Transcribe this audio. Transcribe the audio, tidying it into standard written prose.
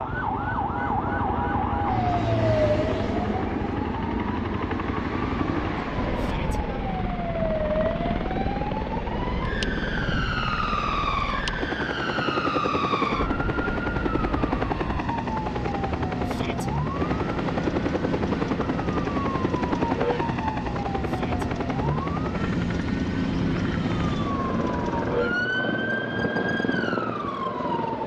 (no speech)